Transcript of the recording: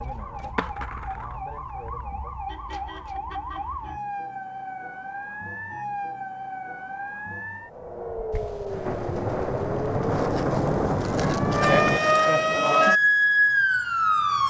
(no speech)